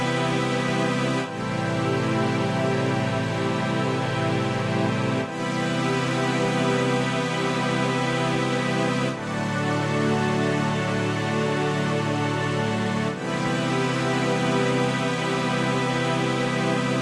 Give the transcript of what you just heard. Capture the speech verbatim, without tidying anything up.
(no speech)